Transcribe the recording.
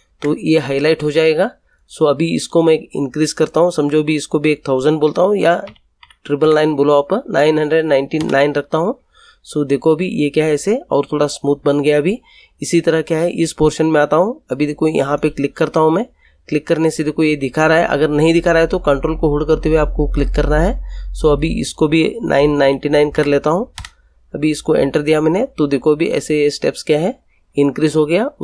तो ये हाईलाइट हो जाएगा। सो अभी इसको मैं इंक्रीज करता हूँ, समझो भी इसको भी 1000 बोलता हूँ या 999 बोलो आप, 999 रखता हूँ। सो देखो अभी ये क्या है ऐसे और थोड़ा स्मूथ बन गया। अभी इसी तरह क्या है इस पोर्शन में आता हूँ। अभी देखो यहाँ पे क्लिक करता हूँ मैं, क्लिक करने से देखो ये दिखा रहा है। अगर नहीं दिखा रहा है तो कंट्रोल को होल्ड करते हुए आपको क्लिक करना है। सो अभी इसको भी 999 कर लेता हूँ। अभी इसको एंटर दिया मैंने तो देखो अभी ऐसे स्टेप्स क्या है इंक्रीज हो गया।